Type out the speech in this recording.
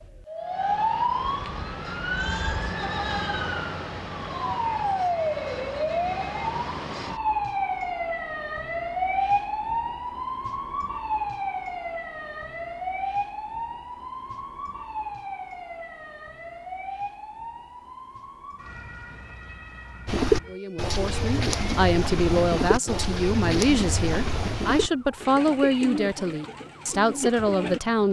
William with horsemen, I am to be loyal vassal to you, my lieges here. I should but follow where you dare to lead. Stout citadel of the town,